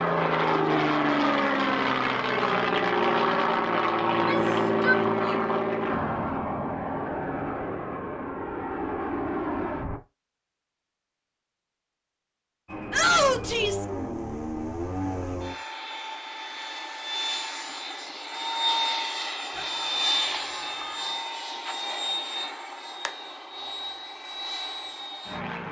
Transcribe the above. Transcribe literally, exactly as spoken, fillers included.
(no speech)